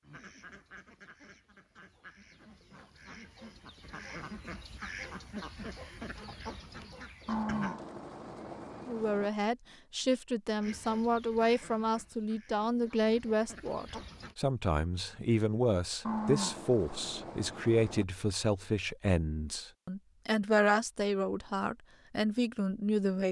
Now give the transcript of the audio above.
We were ahead, shifted them somewhat away from us to lead down the glade westward. Sometimes, even worse, this force is created for selfish ends. And whereas they rode hard, and Viglund knew the way